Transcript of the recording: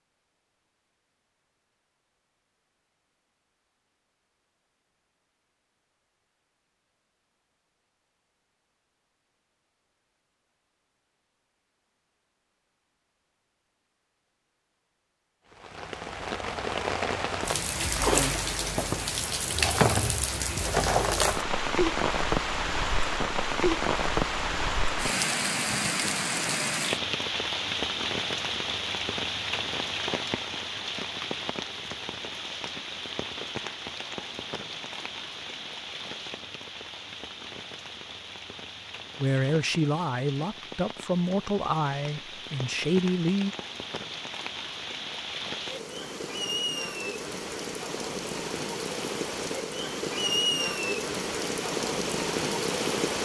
Where'er she lie, locked up from mortal eye, in shady lee.